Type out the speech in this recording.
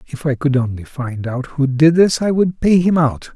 If I could only find out who did this, I would pay him out.